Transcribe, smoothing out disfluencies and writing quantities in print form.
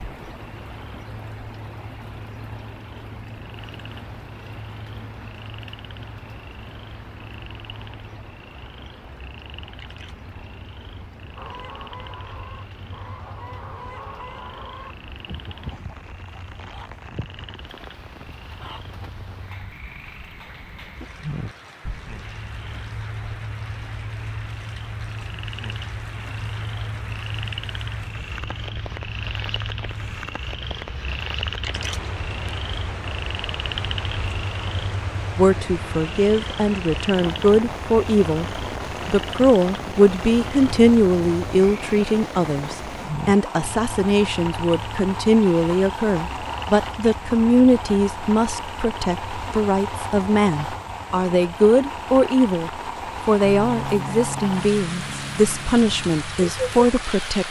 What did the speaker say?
Were to forgive and return good for evil, the cruel would be continually ill-treating others, and assassinations would continually occur. But the communities must protect the rights of man. Are they good or evil? For they are existing beings. This punishment is for the protection